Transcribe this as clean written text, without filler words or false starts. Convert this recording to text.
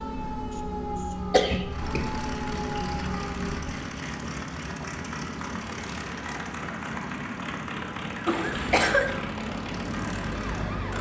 (no speech)